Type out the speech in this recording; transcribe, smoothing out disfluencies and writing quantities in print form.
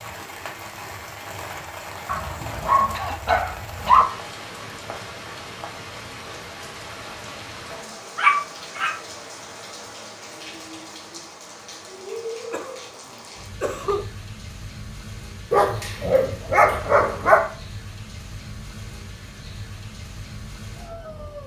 (no speech)